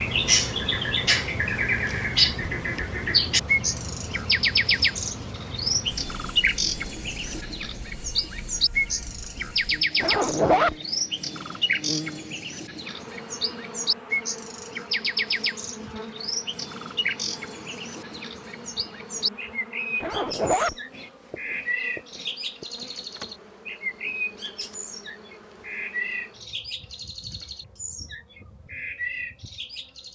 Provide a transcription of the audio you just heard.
(no speech)